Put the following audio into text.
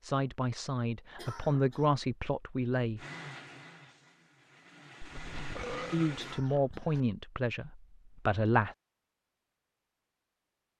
Side by side, upon the grassy plot we lay, ode to more poignant pleasure, but alas!